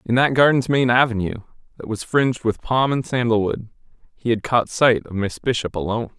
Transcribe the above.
In that garden's main avenue, that was fringed with palm and sandalwood, he had caught sight of Miss Bishop alone.